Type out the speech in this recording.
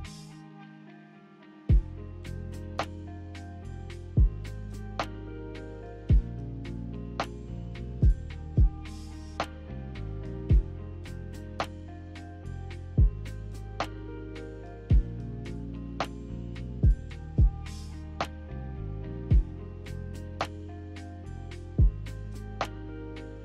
(no speech)